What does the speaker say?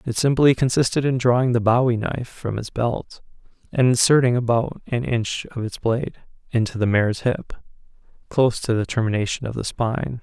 It simply consisted in drawing the Bowie knife from its belt and inserting about an inch of its blade into the mare's hip, close to the termination of the spine.